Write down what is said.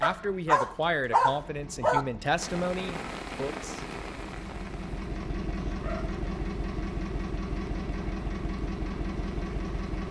After we have acquired a confidence in human testimony, oops.